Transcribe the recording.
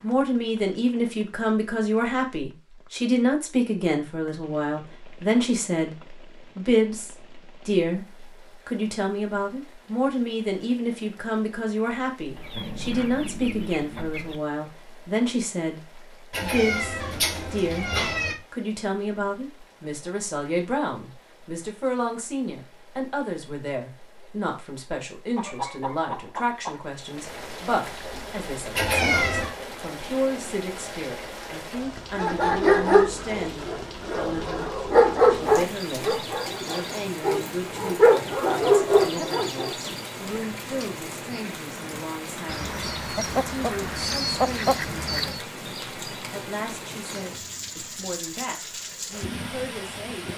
more to me than even if you'd come because you were happy." She did not speak again for a little while. Then she said, "Bibbs, dear, could you tell me about it?" "More to me than even if you'd come because you were happy." She did not speak again for a little while. Then she said, "Bibbs, dear, could you tell me about it?" Mr. Rasselyer Brown, Mr. Furlong Sr., and others were there, not from special interest in the light or traction questions, but, as they said themselves, from pure civic spirit. "I think I'm beginning to understand you a little." She bit her lip, with anger and good treatment of eyes and voice. The room filled with strangers in the long silence. The two were so strange to each other. At last she said, "It's more than that. You've heard her say